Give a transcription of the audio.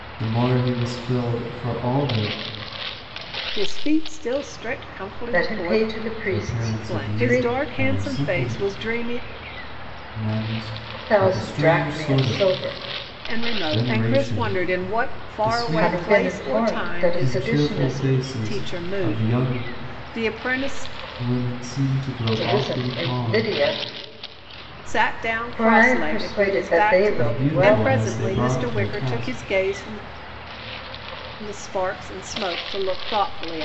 The more he was filled for all the... His feet still stretched comfortably. Let him pay to the priests. His dark, handsome face was dreamy. Thousands drachmae of silver. And remote. And Chris wondered in what faraway place or time his teacher moved. The apprentice Lydia sat down cross-legged with his back to them, and presently Mr. Wicker took his gaze from the sparks and smoke to look thoughtfully